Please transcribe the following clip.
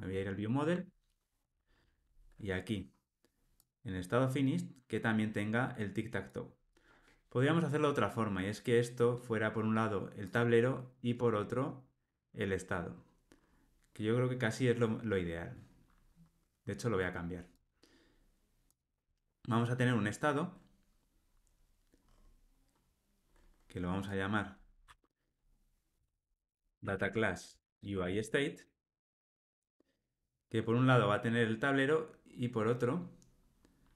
Me voy a ir al View Model y aquí, en el estado Finished, que también tenga el tic-tac-toe. Podríamos hacerlo de otra forma, y es que esto fuera por un lado el tablero y por otro el estado, que yo creo que casi es lo ideal. De hecho, lo voy a cambiar. Vamos a tener un estado que lo vamos a llamar Data Class UI State, que por un lado va a tener el tablero y por otro